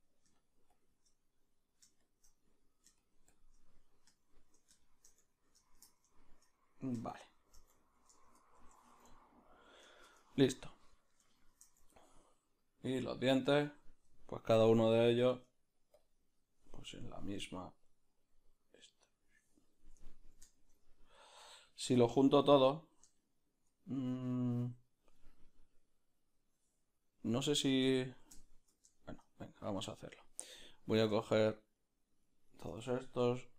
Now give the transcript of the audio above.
Vale. Listo. Y los dientes, pues cada uno de ellos, pues en la misma. Si lo junto todo, no sé si... Bueno, venga, vamos a hacerlo. Voy a coger todos estos,